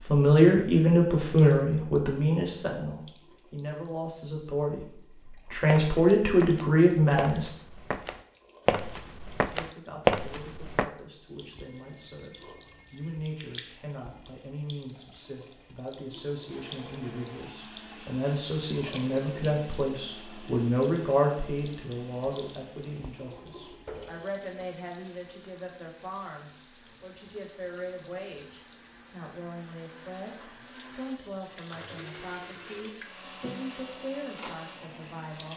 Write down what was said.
Familiar even to buffoonery with the meanest sentinel, he never lost his authority. Transported to a degree of madness, they forgot the political purpose to which they might serve. Human nature cannot by any means subsist without the association of individuals, and that association never could have place were no regard paid to the laws of equity and justice. I reckon they'd have even to give up their farms, or to give their rate of wage. Not willingly of pledge, don't dwell so much on the prophecies. Isn't it clear across the Bible